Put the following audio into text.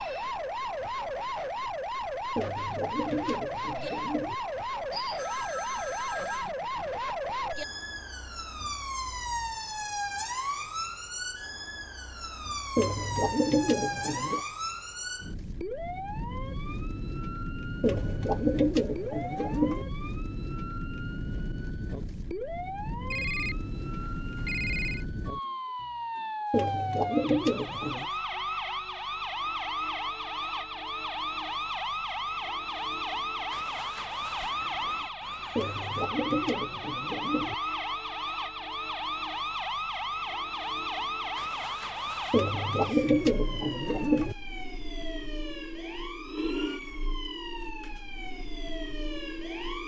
(no speech)